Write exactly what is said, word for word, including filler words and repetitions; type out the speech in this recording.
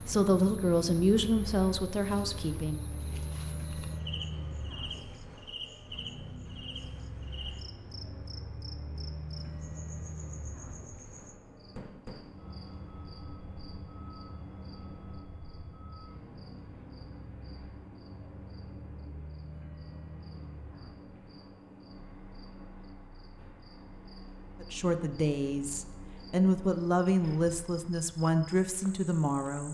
So the little girls amused themselves with their housekeeping. Short the days, and with what loving listlessness one drifts into the morrow.